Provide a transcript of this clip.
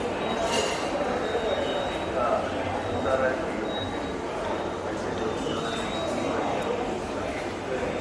(no speech)